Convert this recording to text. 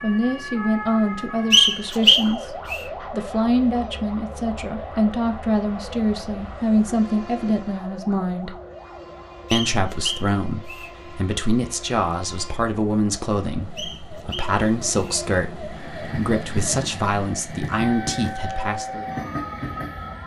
From this he went on to other superstitions, the Flying Dutchman, etc., and talked rather mysteriously, having something evidently on his mind. A man trap was thrown, and between its jaws was part of a woman's clothing, a patterned silk skirt, gripped with such violence that the iron teeth had passed through.